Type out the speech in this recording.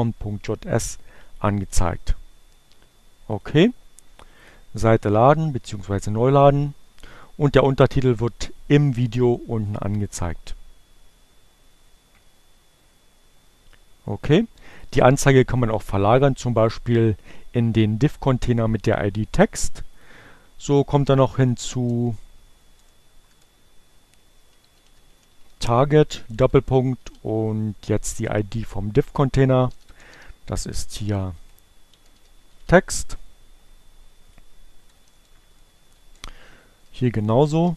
angezeigt. Okay, Seite laden bzw. neu laden und der Untertitel wird im Video unten angezeigt. Okay, die Anzeige kann man auch verlagern, zum Beispiel in den Div-Container mit der ID Text. So kommt dann noch hinzu Target, Doppelpunkt und jetzt die ID vom Div-Container. Das ist hier Text. Hier genauso.